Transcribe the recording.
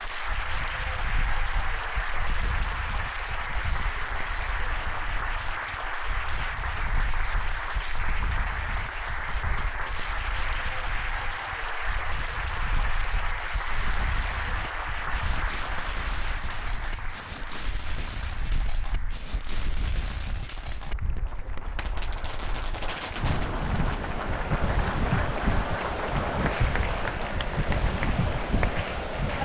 (no speech)